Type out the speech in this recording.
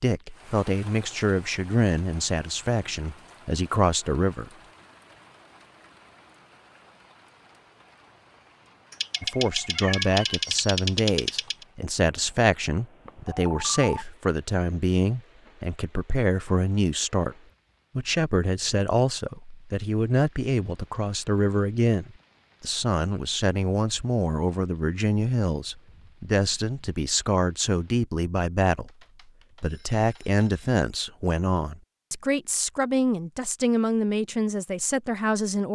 Dick felt a mixture of chagrin and satisfaction as he crossed the river. Forced to draw back at the 7 days, and satisfaction that they were safe for the time being and could prepare for a new start. But Shepard had said also that he would not be able to cross the river again. The sun was setting once more over the Virginia hills, destined to be scarred so deeply by battle. But attack and defense went on. Great scrubbing and dusting among the matrons as they set their houses in order.